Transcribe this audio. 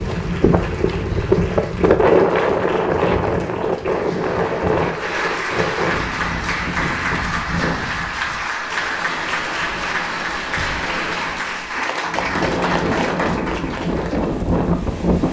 (no speech)